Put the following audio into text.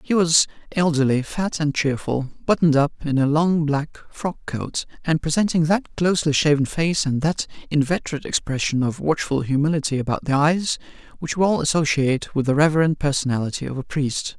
He was elderly, fat and cheerful, buttoned up in a long black frock coat, and presenting that closely shaven face and that inveterate expression of watchful humility about the eyes which we all associate with the reverend personality of a priest.